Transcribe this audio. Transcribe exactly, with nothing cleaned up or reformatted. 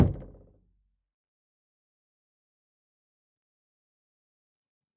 (no speech)